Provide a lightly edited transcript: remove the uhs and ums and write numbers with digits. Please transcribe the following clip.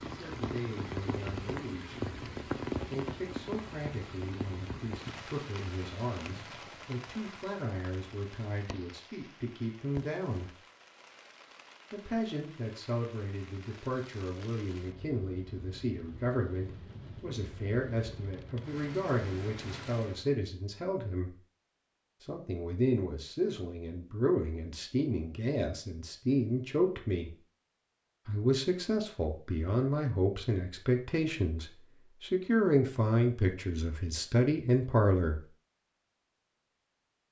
The other day in the news, a kid so frantically increased flipping his arms that two flat irons were tied to its feet to keep them down. The pageant that celebrated the departure of William McKinley to the seat of government was a fair estimate of the regard in which his fellow citizens held him. Something within was sizzling and brewing, and steaming gas and steam choked me. I was successful beyond my hopes and expectations, securing fine pictures of his study and parlor.